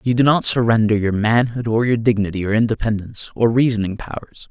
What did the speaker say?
You do not surrender your manhood or your dignity or independence or reasoning powers.